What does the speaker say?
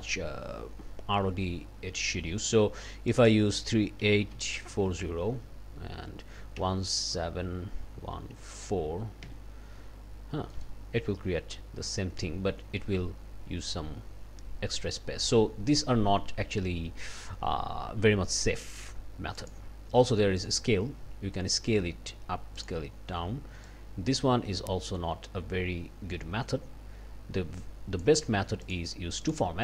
ROD schedule. So if I use 3840 and 1714, it will create the same thing, but it will use some extra space. So these are not actually very much safe method. Also there is a scale, you can scale it up, scale it down. This one is also not a very good method. The best method is use to format.